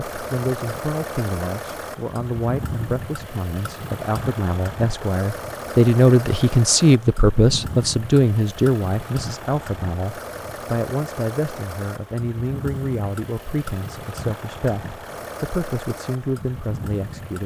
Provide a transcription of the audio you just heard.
when those infernal finger marks were on the white and breathless countenance of Alfred Lamel, Esquire, they denoted that he conceived the purpose of subduing his dear wife, Mrs. Alfred Lamel, by at once divesting her of any lingering reality or pretense of self-respect. The purpose would seem to have been presently executed.